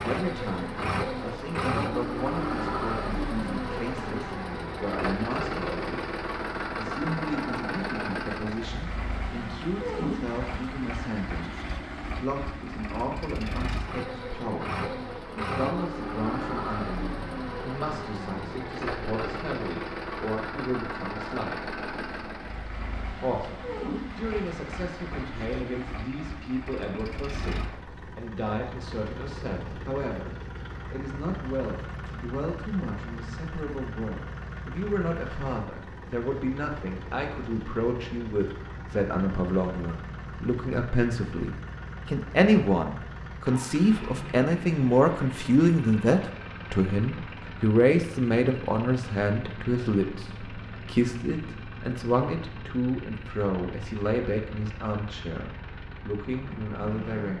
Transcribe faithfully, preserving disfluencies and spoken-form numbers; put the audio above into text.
Every time I think about one of these broken cases where I mastered presumably is weakening the preposition, intrudes himself into my sentence. Locke is an awful and unsuspected power. He follows the ground from under me. He must do something to support his family, or he will become a slave. Author. During a successful campaign against these people, Edward fell sick and died in search of herself. However, it is not well to dwell too much on the separable word. If you were not a father, there would be nothing I could reproach you with, said Anna Pavlovna, looking up pensively. Can anyone conceive of anything more confusing than that? To him, he raised the maid of honor's hand to his lips, kissed it, and swung it to and fro as he lay back in his armchair, looking in another direction.